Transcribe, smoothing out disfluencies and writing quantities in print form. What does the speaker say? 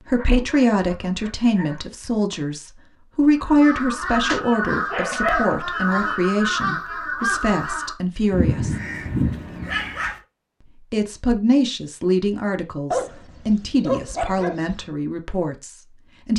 her patriotic entertainment of soldiers who required her special order of support and recreation was fast and furious. Its pugnacious leading articles and tedious parliamentary reports, and